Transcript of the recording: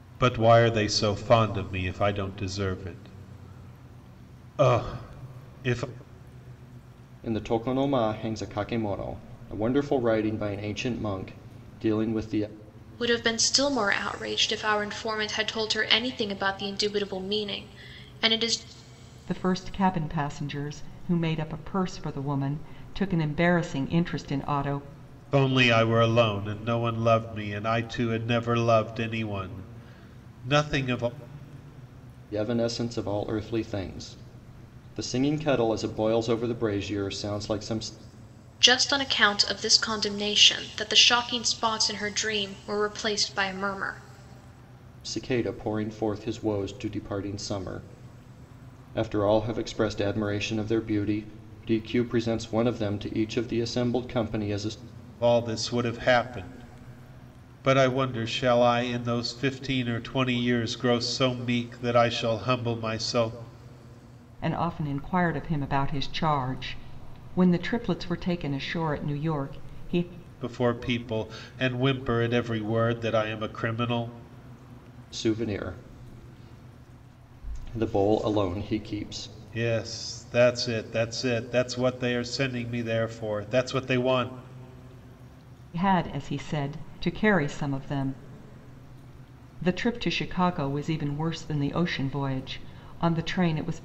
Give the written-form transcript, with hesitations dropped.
But why are they so fond of me if I don't deserve it? Ugh, if... In the tokonoma hangs a kakemoro, a wonderful writing by an ancient monk dealing with the... Would have been still more outraged if our informant had told her anything about the indubitable meaning, and it is... The first cabin passengers, who made up a purse for the woman, took an embarrassing interest in Otto. If only I were alone and no one loved me, and I too had never loved anyone. Nothing of all... The evanescence of all earthly things. The singing kettle as it boils over the brazier sounds like some... Just on account of this condemnation that the shocking spots in her dream were replaced by a murmur. Cicada pouring forth his woes to departing summer. After all have expressed admiration of their beauty, DQ presents one of them to each of the assembled company as a... All this would have happened. But I wonder, shall I in those 15 or 20 years grow so meek that I shall humble myself? And often inquired of him about his charge. When the triplets were taken ashore at New York, he... Before people, and whimper at every word that I am a criminal. Souvenir. The bowl alone he keeps. Yes, that's it, that's it. That's what they are sending me there for. That's what they want. He had, as he said, to carry some of them. The trip to Chicago was even worse than the ocean voyage. On the train it was